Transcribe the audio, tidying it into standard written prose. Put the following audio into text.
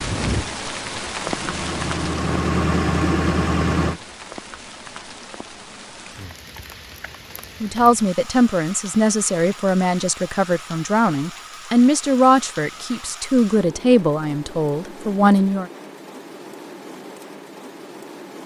He tells me that temperance is necessary for a man just recovered from drowning, and Mr. Rochfort keeps too good a table, I am told, for one in your...